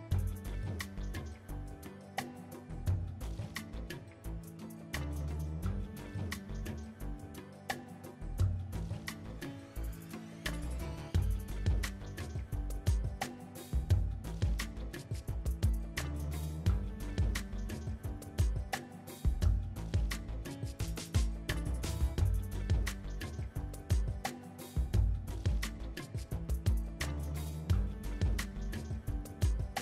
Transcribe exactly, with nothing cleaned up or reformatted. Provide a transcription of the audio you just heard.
(no speech)